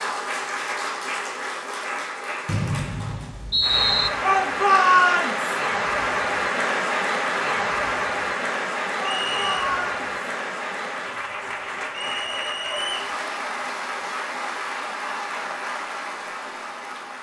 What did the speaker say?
(no speech)